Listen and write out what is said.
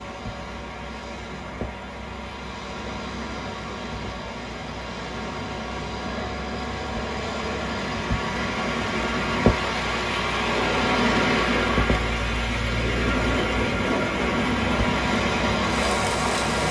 (no speech)